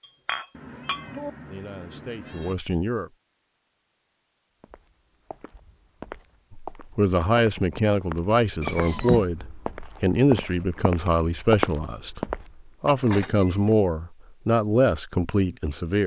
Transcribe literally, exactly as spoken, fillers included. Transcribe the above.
The United States and Western Europe, where the highest mechanical devices are employed and industry becomes highly specialized, often becomes more, not less, complete and severe.